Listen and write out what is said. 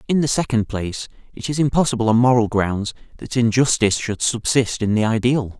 In the second place, it is impossible on moral grounds that injustice should subsist in the ideal.